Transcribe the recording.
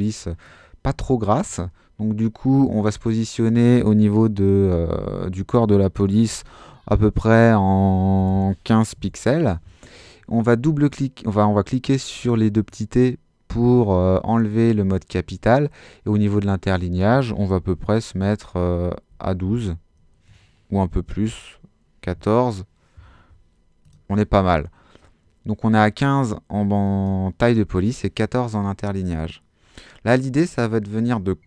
lisse pas trop grasse. Donc du coup, on va se positionner au niveau du corps de la police à peu près en 15 pixels. On va double-cliquer, on va cliquer sur les deux petits T pour enlever le mode capital. Et au niveau de l'interlignage, on va à peu près se mettre à 12 ou un peu plus, 14. On est pas mal. Donc on est à 15 en taille de police et 14 en interlignage. Là, l'idée, ça va devenir de